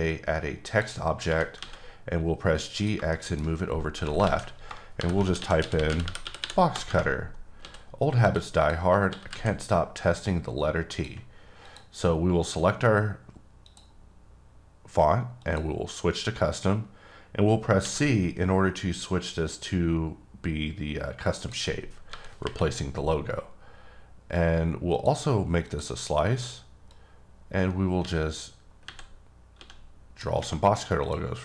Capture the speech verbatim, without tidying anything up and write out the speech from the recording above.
add a text object, and we'll press G X and move it over to the left. And we'll just type in box cutter. Old habits die hard. I can't stop testing the letter T. So we will select our font and we will switch to custom, and we'll press C in order to switch this to be the uh, custom shape, replacing the logo. And we'll also make this a slice, and we will just draw some box cutter logos